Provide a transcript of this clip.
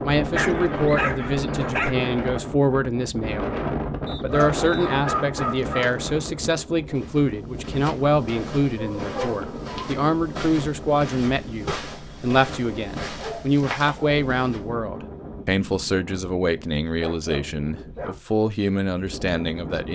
My official report of the visit to Japan goes forward in this mail, but there are certain aspects of the affair so successfully concluded which cannot well be included in the report. The armored cruiser squadron met you and left you again, when you were halfway round the world. Painful surges of awakening realization, a full human understanding of that